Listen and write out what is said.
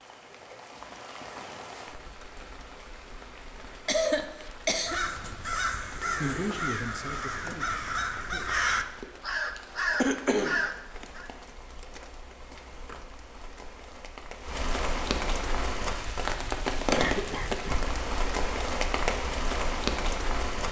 Negotiate inside the plane.